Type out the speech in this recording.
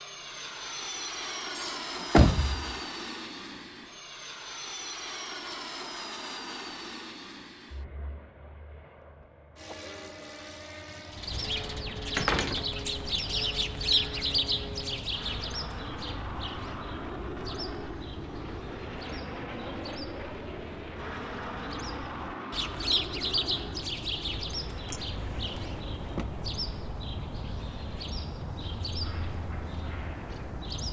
(no speech)